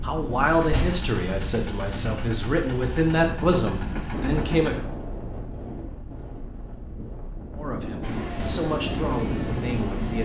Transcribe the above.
How wild a history, I said to myself, is written within that bosom! Then came a more of him, so much thronged with the name of the